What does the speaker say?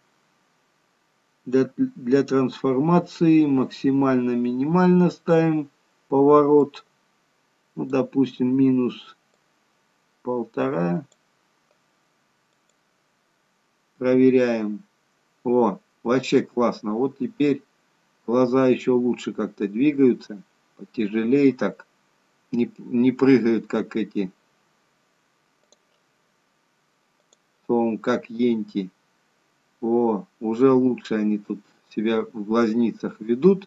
Для трансформации максимально-минимально ставим поворот. Ну, допустим, минус 1,5. Проверяем. О, вообще классно. Вот теперь глаза еще лучше как-то двигаются. Потяжелее так. Не прыгают, как эти. Как енти. О, уже лучше они тут себя в глазницах ведут.